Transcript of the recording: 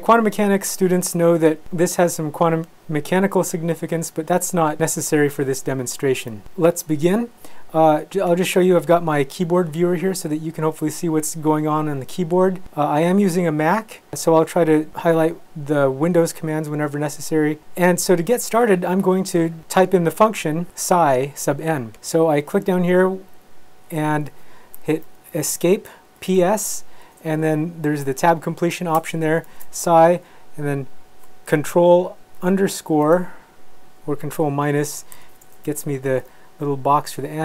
Quantum mechanics students know that this has some quantum mechanical significance, but that's not necessary for this demonstration. Let's begin. I'll just show you, I've got my keyboard viewer here so that you can hopefully see what's going on the keyboard. I am using a Mac, so I'll try to highlight the Windows commands whenever necessary. And so to get started, I'm going to type in the function psi sub n. So I click down here and hit escape PS, and then there's the tab completion option there, psi, and then control underscore or control minus gets me the little box for the